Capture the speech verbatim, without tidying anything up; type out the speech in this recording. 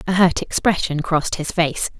A hurt expression crossed his face.